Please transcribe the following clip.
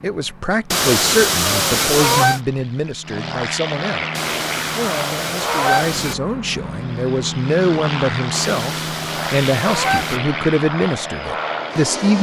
It was practically certain that the poison had been administered by someone else. Well, on Mr. Rice's own showing, there was no one but himself and a housekeeper who could have administered it. This evening,